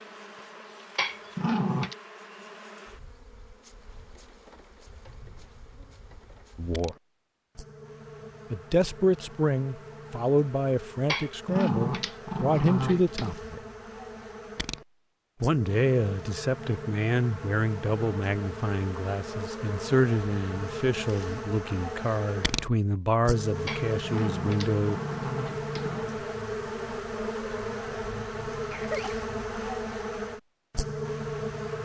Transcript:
War. A desperate spring, followed by a frantic scramble, brought him to the top. One day, a deceptive man wearing double magnifying glasses inserted an official-looking card between the bars of the cashier's window.